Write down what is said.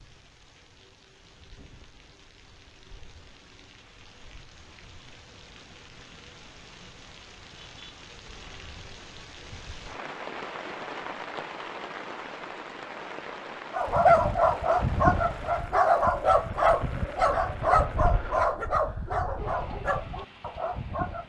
(no speech)